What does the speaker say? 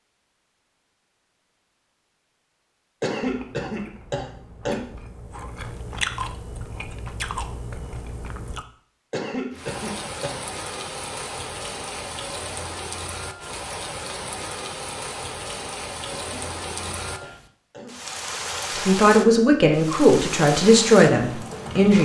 and thought it was wicked and cruel to try to destroy them.